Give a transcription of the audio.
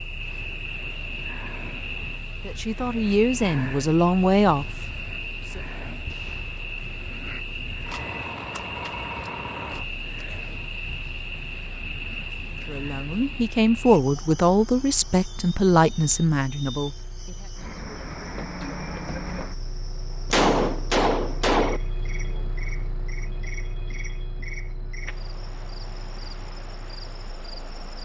That she thought a year's end was a long way off. Alone, he came forward with all the respect and politeness imaginable.